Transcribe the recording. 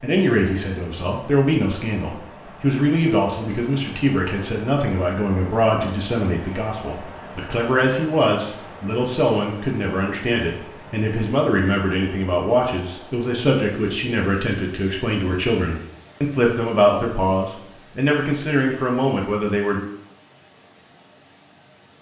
At any rate, he said to himself, there will be no scandal. He was relieved also because Mr. Tebrick had said nothing about going abroad to disseminate the gospel. But clever as he was, little Selwyn could never understand it, and if his mother remembered anything about watches, it was a subject which she never attempted to explain to her children, and flipped them about with their paws, and never considering for a moment whether they were